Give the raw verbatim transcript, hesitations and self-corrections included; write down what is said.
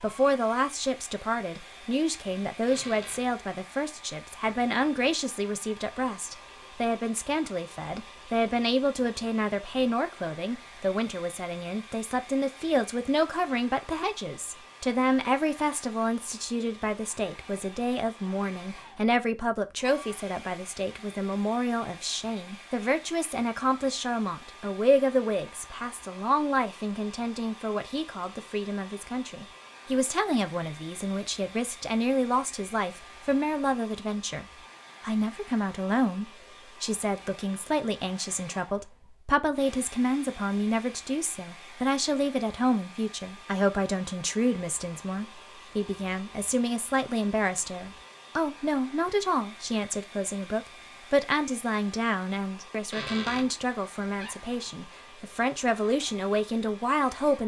Before the last ships departed, news came that those who had sailed by the first ships had been ungraciously received at Brest. They had been scantily fed, they had been able to obtain neither pay nor clothing, though winter was setting in, they slept in the fields with no covering but the hedges. To them every festival instituted by the state was a day of mourning, and every public trophy set up by the state was a memorial of shame. The virtuous and accomplished Charlemont, a Whig of the Whigs, passed a long life in contending for what he called the freedom of his country. He was telling of one of these in which he had risked and nearly lost his life for mere love of adventure. "I never come out alone," she said, looking slightly anxious and troubled. "Papa laid his commands upon me never to do so, but I shall leave it at home in future." "I hope I don't intrude, Miss Dinsmore," he began, assuming a slightly embarrassed air. "Oh, no, not at all," she answered, closing her book. But Aunt is lying down, and, through a combined struggle for emancipation, the French Revolution awakened a wild hope in